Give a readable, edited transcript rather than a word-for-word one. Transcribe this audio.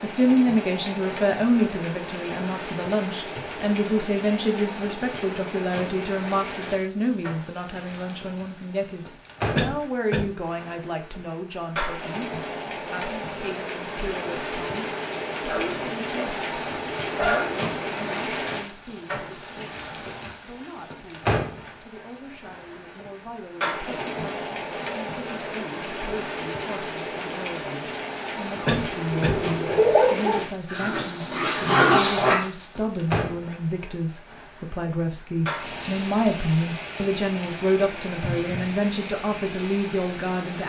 Assuming the negation to refer only to the victory and not to the lunch, M. de Beausset ventured with respectful jocularity to remark that there is no reason for not having lunch when one can get it. "Now where are you going, I'd like to know, John Perkins?" asked Kate in a querulous tone. "Everything is yes." Pleased with its direction, though not, thank God, to the overshadowing of more vital and important subjects, and took his aim to horses and aerodynamics. And the question was these: in indecisive actions, it is always the most stubborn who remain victors, replied Raévski. And in my opinion, the generals rode up to Napoleon and ventured to offer to leave the Old Guard and to